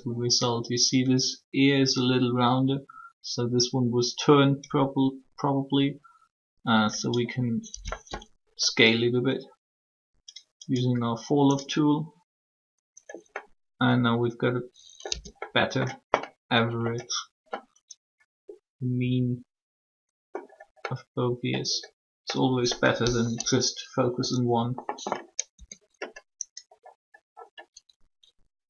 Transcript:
the result. You see this ear is a little rounder, so this one was turned probably. So we can scale it a bit using our fall-off tool, and now we've got a better average mean of both ears. It's always better than just focus on one.